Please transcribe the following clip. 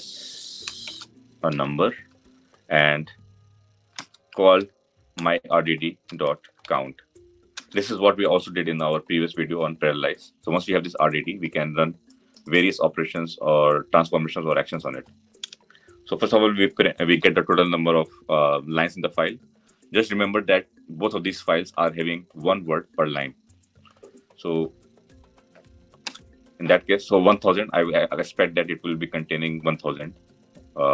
a number and call myRDD.count. This is what we also did in our previous video on parallelize. So once we have this RDD, we can run various operations or transformations or actions on it. So first of all, we get the total number of lines in the file. Just remember that both of these files are having one word per line. So in that case, so 1000, I expect that it will be containing 1000